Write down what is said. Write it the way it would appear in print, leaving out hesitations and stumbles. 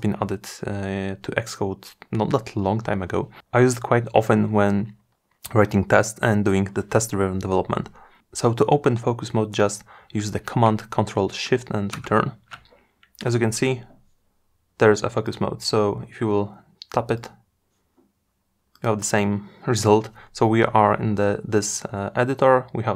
been added to Xcode not that long time ago. I use it quite often when writing tests and doing the test-driven development. So to open focus mode, just use the command Ctrl-Shift and return. As you can see, there's a focus mode. So if you will tap it, you have the same result. So we are in this editor. We have